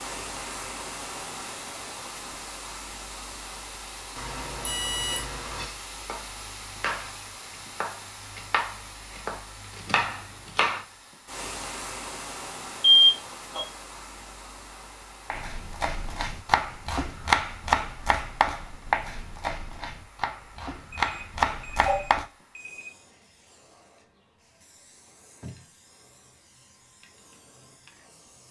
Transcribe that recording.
(no speech)